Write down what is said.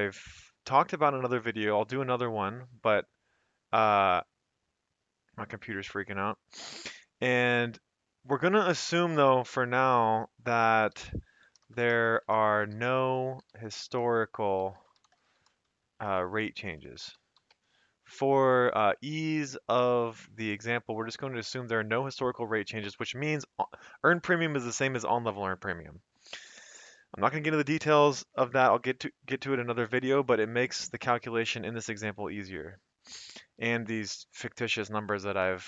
I've talked about another video. I'll do another one, but my computer's freaking out. And we're going to assume, though, for now, that there are no historical rate changes. For ease of the example, we're just going to assume there are no historical rate changes, which means earned premium is the same as on-level earned premium. I'm not going to get into the details of that. I'll get to it in another video, but it makes the calculation in this example easier. And these fictitious numbers that I've